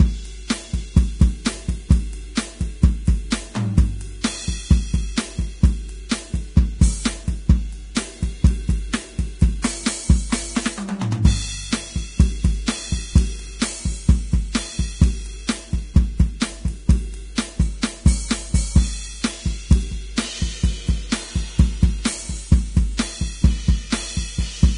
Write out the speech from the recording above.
(no speech)